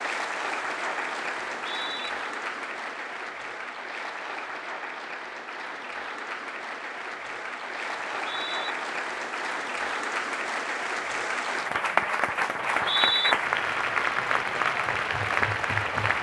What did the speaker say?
(no speech)